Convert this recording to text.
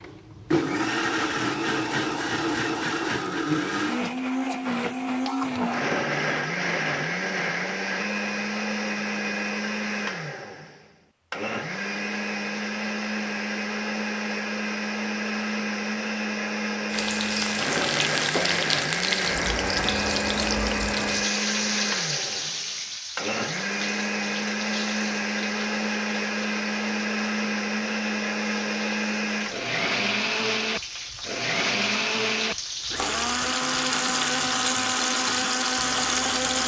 (no speech)